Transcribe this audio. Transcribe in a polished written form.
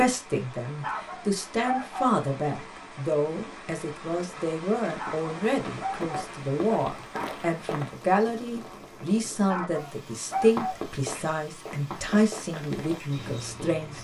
requesting them to stand farther back, though, as it was, they were already close to the wall, and from the gallery resounded the distinct, precise, enticingly rhythmical strains